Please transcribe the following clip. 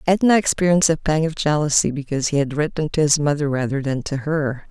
Edna experienced a pang of jealousy because he had written to his mother rather than to her.